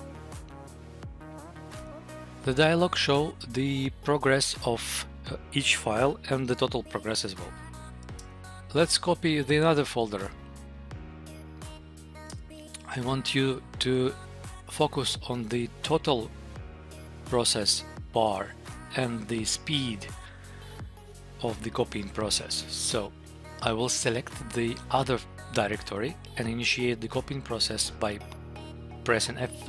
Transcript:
The dialog shows the progress of each file and the total progress as well. Let's copy the other folder. I want you to focus on the total process bar and the speed of the copying process. So I will select the other directory and initiate the copying process by pressing F5.